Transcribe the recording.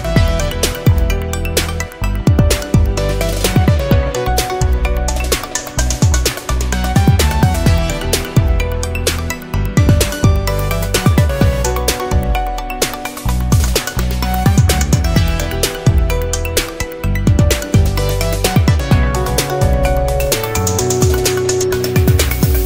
(no speech)